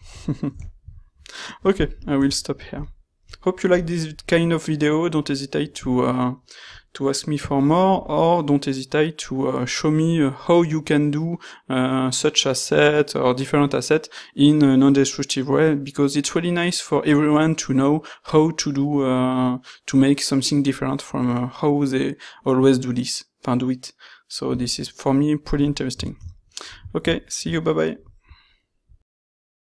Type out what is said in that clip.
Okay, I will stop here. Hope you like this kind of video. Don't hesitate to ask me for more, or don't hesitate to show me how you can do such asset or different asset in a non-destructive way, because it's really nice for everyone to know how to do to make something different from how they always do it. So this is for me pretty interesting. Okay, see you, bye bye.